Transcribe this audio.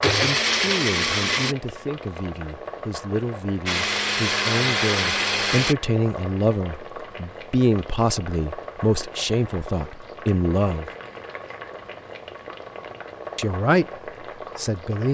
infuriated him even to think of Vivi, his little Vivi, his own girl, entertaining a lover, being possibly, most shameful thought, in love. "You're right," said Billy.